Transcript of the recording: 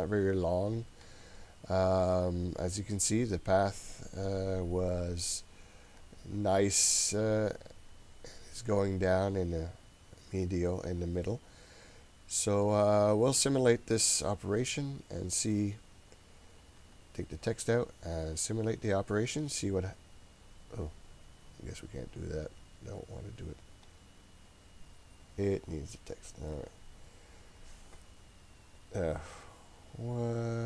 very long. As you can see, the path was nice. It's going down in the medial in the middle. So we'll simulate this operation and see. Take the text out and simulate the operation. See what. Oh, I guess we can't do that. Don't want to do it. It needs the text. All right. What?